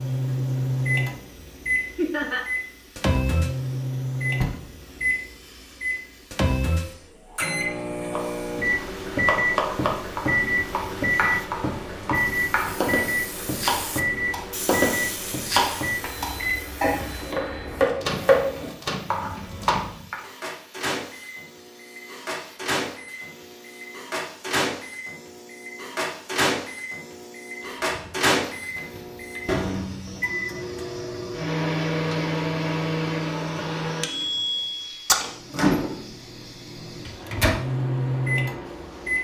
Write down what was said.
(no speech)